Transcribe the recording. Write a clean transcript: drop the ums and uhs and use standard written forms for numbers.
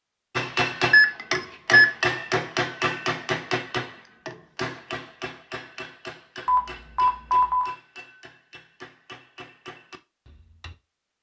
(no speech)